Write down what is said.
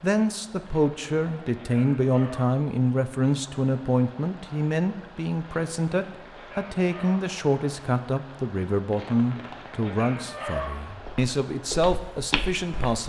Thence the poacher, detained beyond time in reference to an appointment he meant being present at, had taken the shortest cut up the river bottom to Rugg's Ferry. Is of itself a sufficient puzzle